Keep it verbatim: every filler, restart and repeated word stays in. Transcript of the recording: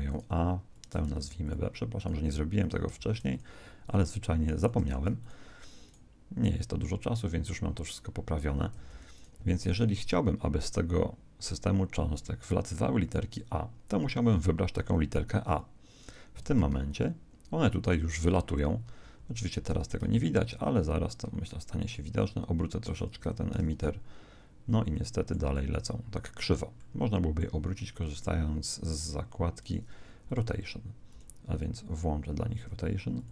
moją A, tę nazwijmy B. Przepraszam, że nie zrobiłem tego wcześniej, ale zwyczajnie zapomniałem. Nie jest to dużo czasu, więc już mam to wszystko poprawione. Więc jeżeli chciałbym, aby z tego systemu cząstek wlatywały literki A, to musiałbym wybrać taką literkę A. W tym momencie one tutaj już wylatują. Oczywiście teraz tego nie widać, ale zaraz to, myślę, stanie się widoczne. Obrócę troszeczkę ten emiter. No i niestety dalej lecą tak krzywo. Można byłoby je obrócić, korzystając z zakładki Rotation. A więc włączę dla nich Rotation.